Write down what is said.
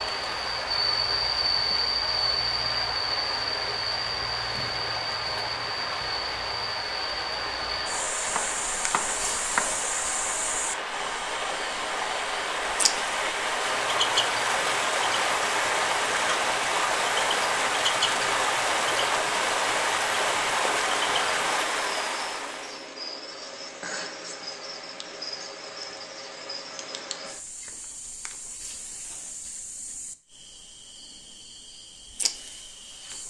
(no speech)